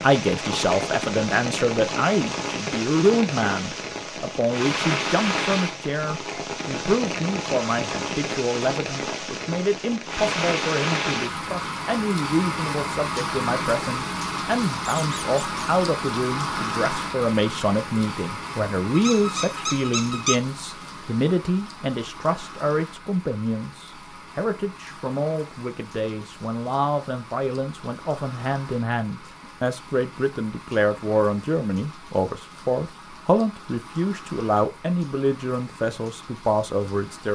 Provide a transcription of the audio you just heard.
I gave the self-evident answer that I should be a rude man, upon which he jumped from a chair, reproved me for my habitual levity, which made it impossible for him to discuss any reasonable subject in my presence, and bounced off out of the room to dress for a Masonic meeting, where the real sex feeling begins. Timidity and distrust are its companions. Heritage from old wicked days, when love and violence went often hand in hand. As Great Britain declared war on Germany, August 4th, Holland refused to allow any belligerent vessels to pass over its territory.